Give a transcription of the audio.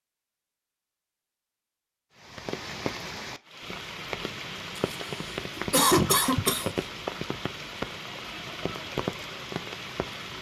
(no speech)